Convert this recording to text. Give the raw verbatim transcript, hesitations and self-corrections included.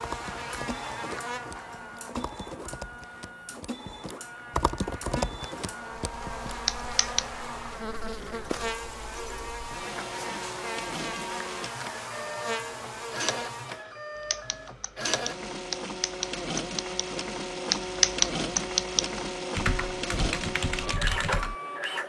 (no speech)